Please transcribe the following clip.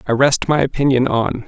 I rest my opinion on